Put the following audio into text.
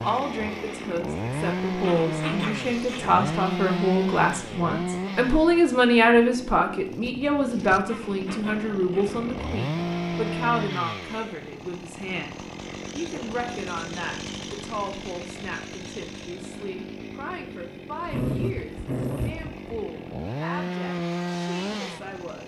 All drank the toast except the Bowles, and Ushanka tossed off her whole glass at once. And pulling his money out of his pocket, Mitya was about to fling 200 rubles on the queen, but Kalganov covered it with his hand. "You can reckon on that," the tall Pole snapped contemptuously, "crying for 5 years. Damn fool, abject, shameless I was."